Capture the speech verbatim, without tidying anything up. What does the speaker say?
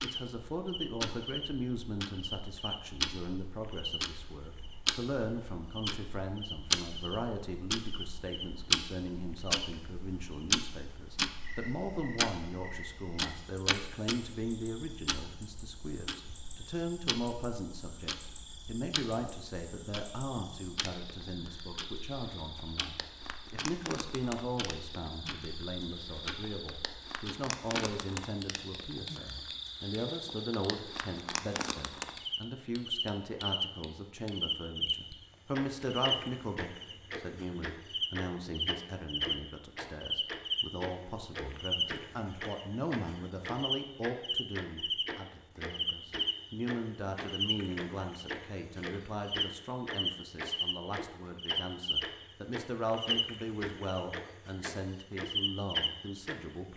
It has afforded the author great amusement and satisfaction during the progress of this work, to learn from country friends and from a variety of ludicrous statements concerning himself in provincial newspapers, that more than one Yorkshire schoolmaster lays claim to being the original Mister Squeers. To turn to a more pleasant subject, it may be right to say that there are two characters in this book which are drawn from life. If Nicholas be not always found to be blameless or agreeable, he is not always intended to appear so. In the other stood an old tent bedstead, and a few scanty articles of chamber furniture. "From Mister Ralph Nickleby," said Newman, announcing his errand when he got upstairs, with all possible brevity. "And what no man with a family ought to do," added the neighbours. Newman darted a meaning glance at Kate, and replied with a strong emphasis on the last word of his answer, that Mister Ralph Nickleby was well, and sent his love considerable